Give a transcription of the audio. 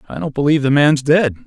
I don't believe the man's dead.